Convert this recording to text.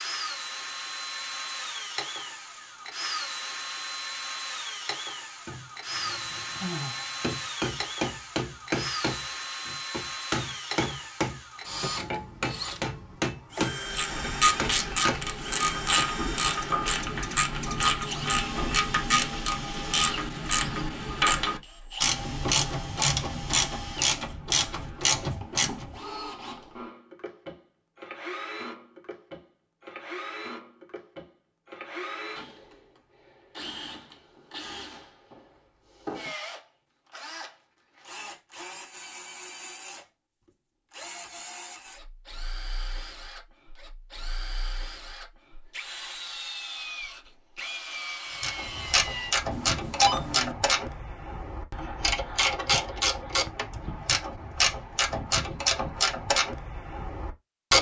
(no speech)